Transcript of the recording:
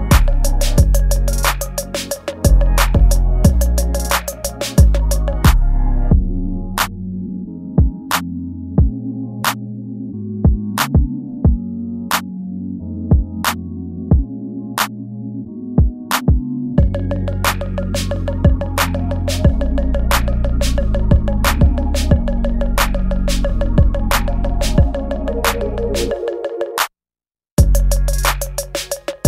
(no speech)